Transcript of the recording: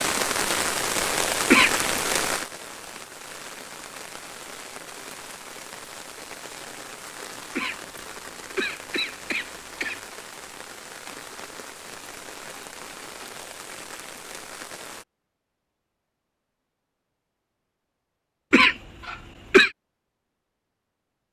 (no speech)